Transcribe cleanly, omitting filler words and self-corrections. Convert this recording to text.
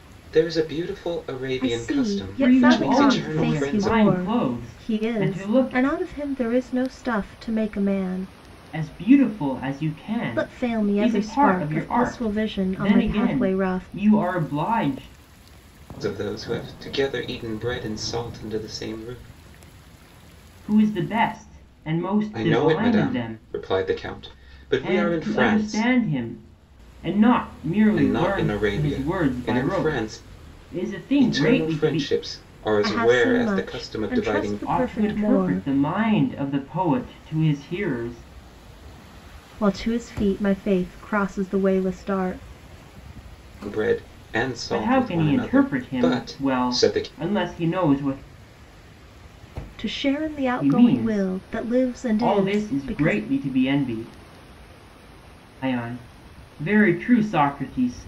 There is a beautiful Arabian custom which makes eternal friends of him. He is, and out of him there is no stuff to make a man. As beautiful as you can. Let fail me every spark of blissful vision on my pathway rough. You are obliged. Of those who have together eaten bread and salt under the same roof. Who is the best and most divine of them? Replied the Count, but we are in France. Understand him, and not merely learn in Arabia, his words by rote. In France, it is a thing eternal friendships are as rare as the custom of dividing. Ought to interpret the mind of the poet to his hearers, while to his feet my faith crosses the wayless dart. Bread and salt. But how can he interpret him well, unless he knows what to share in the outgoing will that lives and all this is greatly to be envied. Ion. Very true, Socrates.